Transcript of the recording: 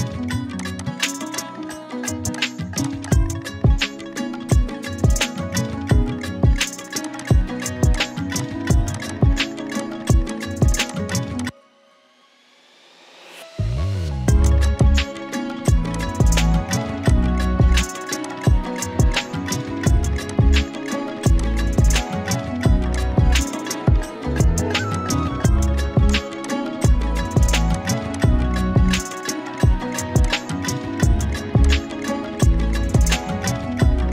(no speech)